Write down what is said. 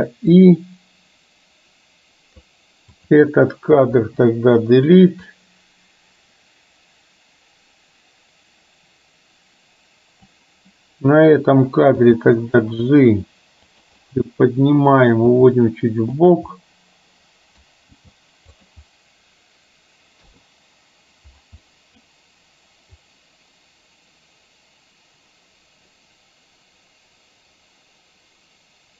И этот кадр тогда delete. На этом кадре тогда G поднимаем, уводим чуть в бок.